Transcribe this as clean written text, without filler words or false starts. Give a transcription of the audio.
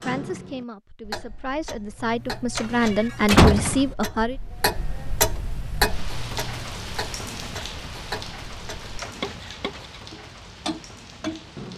Francis came up to be surprised at the sight of Mr. Brandon and to receive a hurried